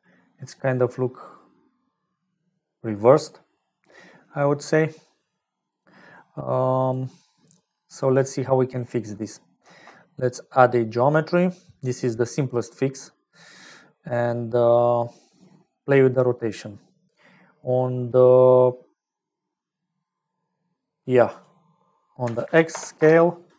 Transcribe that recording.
it's kind of look reversed, I would say. So let's see how we can fix this. Let's add a geometry. This is the simplest fix, and play with the rotation on the on the X scale.